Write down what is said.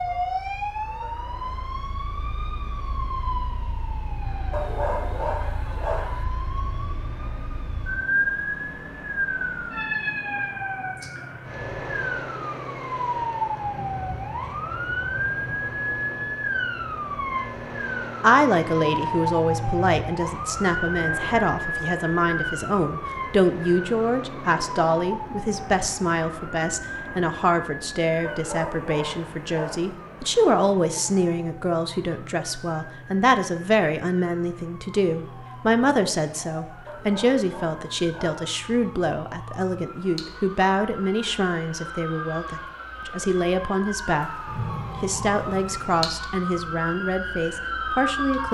I like a lady who is always polite and doesn't snap a man's head off if he has a mind of his own. Don't you, George? Asked Dolly, with his best smile for Bess and a Harvard stare of disapprobation for Josie. But you are always sneering at girls who don't dress well, and that is a very unmanly thing to do. My mother said so, and Josie felt that she had dealt a shrewd blow at the elegant youth who bowed at many shrines if they were welcome. As he lay upon his back, his stout legs crossed and his round red face partially